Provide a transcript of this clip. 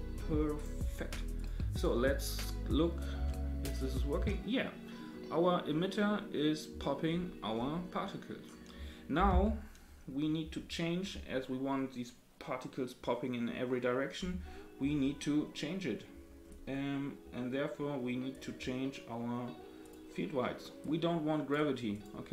Perfect. So let's look if this is working. Yeah, our emitter is popping our particles. Now we need to change, as we want these particles popping in every direction, we need to change it. And therefore we need to change our field whites. We don't want gravity. Okay.